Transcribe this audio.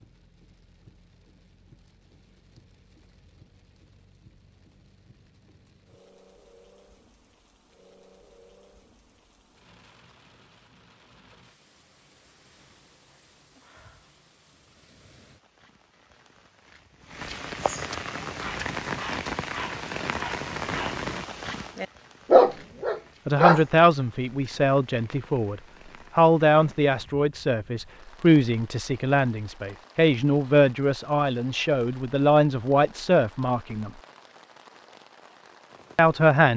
At 100,000 feet we sailed gently forward, hull down to the asteroid's surface, cruising to seek a landing space. Occasional verdurous islands showed with the lines of white surf marking them. Out her hand